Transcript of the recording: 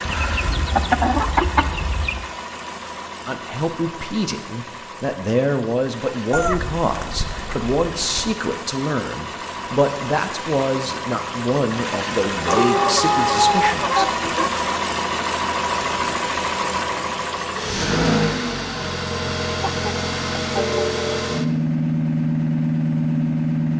Can't help repeating that there was but one cause, but one secret to learn. But that was not one of those vague, sickly suspicions.